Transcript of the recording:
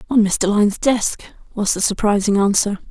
"On Mr. Lyne's desk," was the surprising answer.